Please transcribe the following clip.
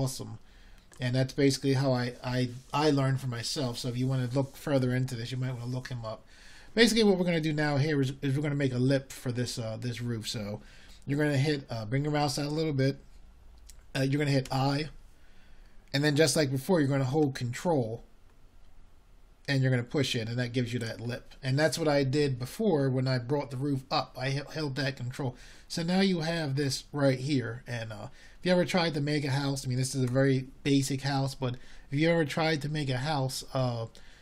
awesome. And that's basically how I learned for myself. So if you want to look further into this, you might want to look him up. Basically, what we're going to do now here is we're going to make a lip for this this roof. So you're going to hit, bring your mouse out a little bit. You're going to hit I. And then just like before, you're going to hold Control. And you're going to push it, and that gives you that lip. And that's what I did before when I brought the roof up. I held that Control. So now you have this right here. And if you ever tried to make a house, I mean, this is a very basic house, but if you ever tried to make a house